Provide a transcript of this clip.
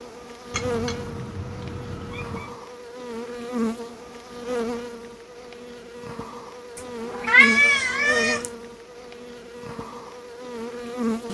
(no speech)